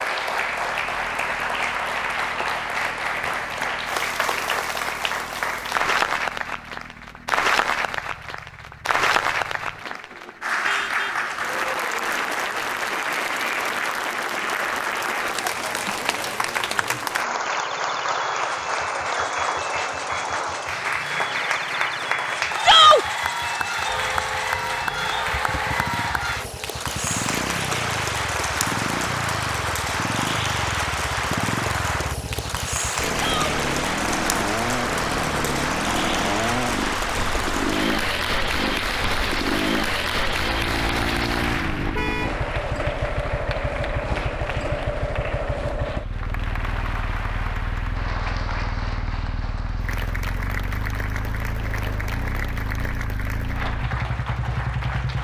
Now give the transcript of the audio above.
(no speech)